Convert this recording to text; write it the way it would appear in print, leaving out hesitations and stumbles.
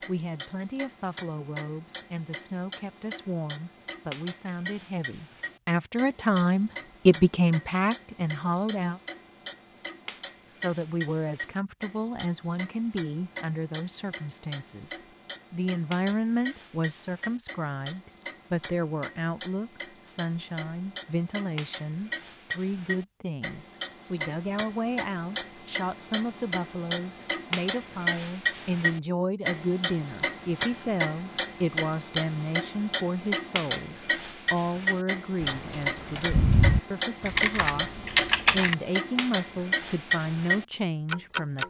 We had plenty of buffalo robes, and the snow kept us warm, but we found it heavy. After a time it became packed and hollowed out so that we were as comfortable as one can be under those circumstances. The environment was circumscribed, but there were outlook, sunshine, ventilation, 3 good things. We dug our way out, shot some of the buffaloes, made a fire, and enjoyed a good dinner. If he fell, it was damnation for his soul. All were agreed as to this. The surface of the rock and aching muscles could find no change from the